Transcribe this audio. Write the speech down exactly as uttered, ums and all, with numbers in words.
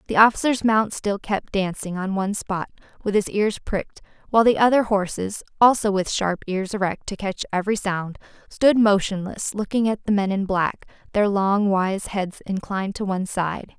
The officer's mount still kept dancing on one spot, with his ears pricked, while the other horses, also with sharp ears erect to catch every sound, stood motionless, looking at the men in black, their long, wise heads inclined to one side.